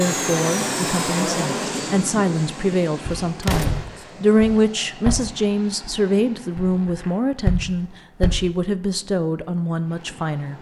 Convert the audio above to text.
Therefore, the company sat, and silence prevailed for some time, during which Mrs. James surveyed the room with more attention than she would have bestowed on one much finer.